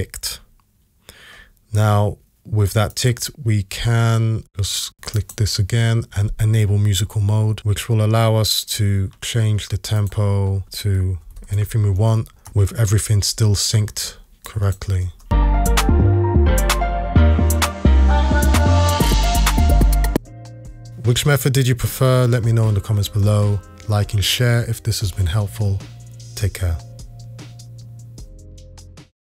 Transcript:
ticked. Now, with that ticked, we can just click this again and enable musical mode, which will allow us to change the tempo to anything we want with everything still synced correctly. Which method did you prefer? Let me know in the comments below. Like and share if this has been helpful. Take care.